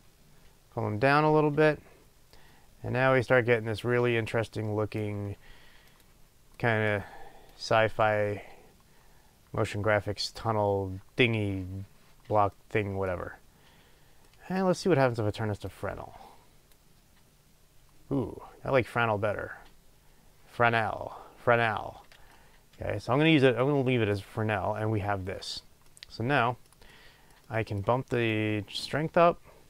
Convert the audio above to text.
Pull them down a little bit. And now we start getting this really interesting looking kind of sci-fi motion graphics tunnel dingy block thing, whatever. And let's see what happens if I turn this to Fresnel. Ooh, I like Fresnel better. Fresnel. Okay, so I'm going to leave it as Fresnel, and we have this. So now I can bump the strength up,